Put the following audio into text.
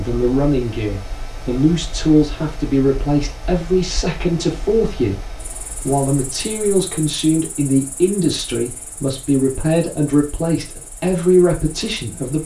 than the running gear. The loose tools have to be replaced every second to fourth year, while the materials consumed in the industry must be repaired and replaced every repetition of the